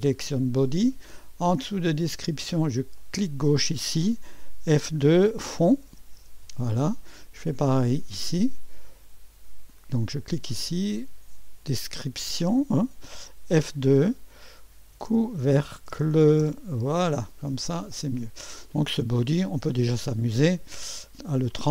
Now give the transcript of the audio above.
Selection Body. En dessous de description, je clique gauche ici, F2, fond. Voilà, je fais pareil ici. Donc je clique ici, description, hein, F2, couvercle, voilà, comme ça c'est mieux. Donc ce body, on peut déjà s'amuser à le transformer.